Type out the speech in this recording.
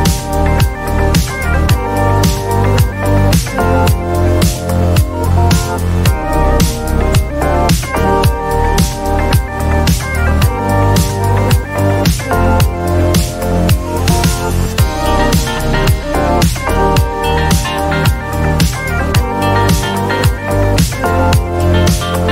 (no speech)